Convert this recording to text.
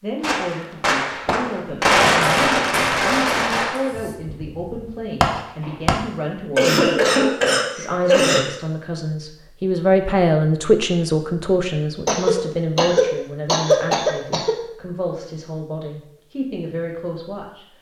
Then before the computer poured out into the open plain and began to run towards him. His eyes were fixed on the cousins. He was very pale, and the twitchings or contortions, which must have been involuntary whenever he was agitated, convulsed his whole body. Keeping a very close watch,